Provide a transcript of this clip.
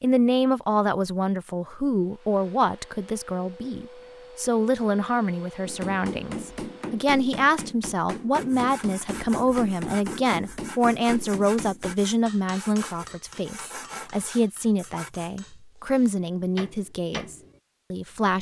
In the name of all that was wonderful, who or what could this girl be? So little in harmony with her surroundings. Again, he asked himself what madness had come over him, and again, for an answer rose up the vision of Magdalen Crawford's face, as he had seen it that day, crimsoning beneath his gaze. Flash